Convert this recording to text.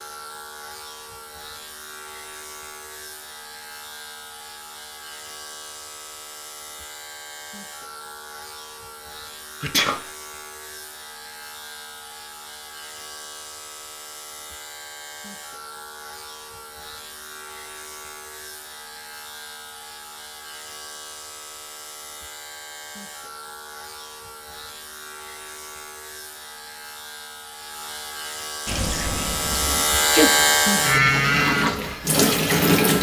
(no speech)